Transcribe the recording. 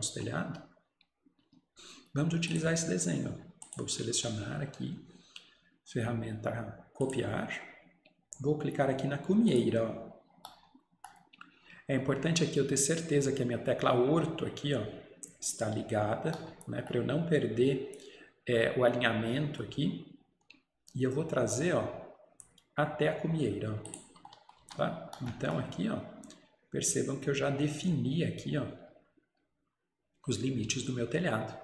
nosso telhado, vamos utilizar esse desenho. Vou selecionar aqui, ferramenta copiar, vou clicar aqui na cumieira. Ó. É importante aqui eu ter certeza que a minha tecla orto aqui, ó, está ligada, né, para eu não perder o alinhamento aqui. E eu vou trazer, ó, até a cumieira. Ó, tá? Então aqui, ó, percebam que eu já defini aqui, ó, os limites do meu telhado.